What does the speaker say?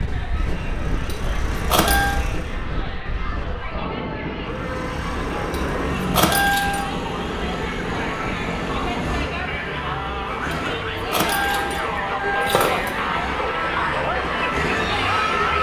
(no speech)